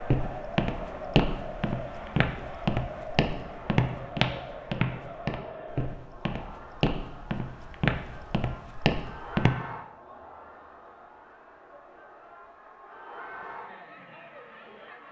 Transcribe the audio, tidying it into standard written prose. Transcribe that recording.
(no speech)